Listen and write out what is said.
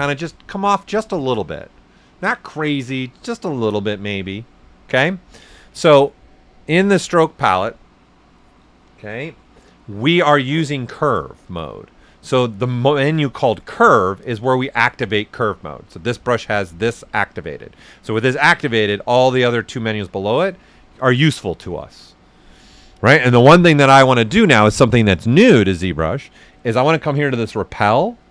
Kind of just come off just a little bit. Not crazy, just a little bit maybe. Okay? So, in the stroke palette, okay, we are using curve mode. So the menu called curve is where we activate curve mode. So this brush has this activated. So with this activated, all the other 2 menus below it are useful to us. Right? And the one thing that I want to do now is something that's new to ZBrush, is I want to come here to this repel